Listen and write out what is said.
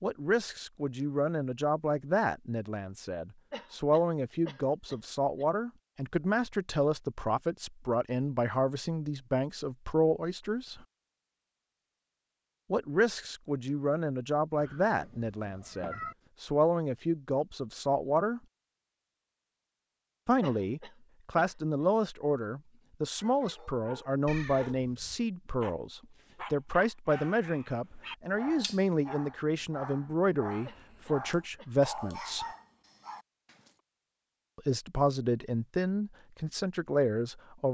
"What risks would you run in a job like that?" Ned Land said, swallowing a few gulps of salt water. "And could Master tell us the profits brought in by harvesting these banks of pearl oysters?" "What risks would you run in a job like that?" Ned Land said, swallowing a few gulps of salt water. Finally, classed in the lowest order, the smallest pearls are known by the name seed pearls. They're priced by the measuring cup and are used mainly in the creation of embroidery for church vestments. Is deposited in thin, concentric layers over